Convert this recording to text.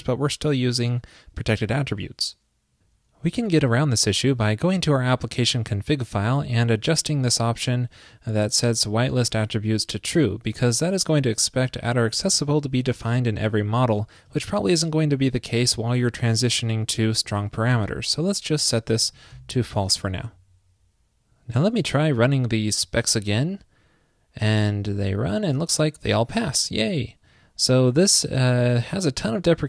but we're still using protected attributes. We can get around this issue by going to our application config file and adjusting this option that sets whitelist attributes to true, because that is going to expect @accessible to be defined in every model, which probably isn't going to be the case while you're transitioning to strong parameters. So let's just set this to false for now. Now let me try running the specs again, and they run and looks like they all pass. Yay! So this has a ton of deprecation